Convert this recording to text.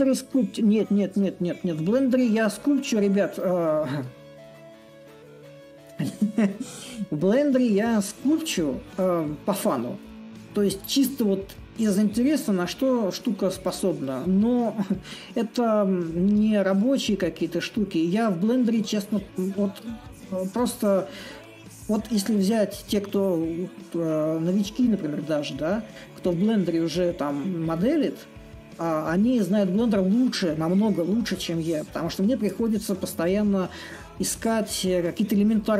Нет. В блендере я скульпчу, ребят. В блендере я скульпчу по фану. То есть чисто вот из интереса, на что штука способна. Но это не рабочие какие-то штуки. Я в блендере, честно, вот просто... Вот если взять те, кто новички, например, даже, да, кто в блендере уже там моделит, они знают блендер лучше, намного лучше, чем я. Потому что мне приходится постоянно искать какие-то элементарные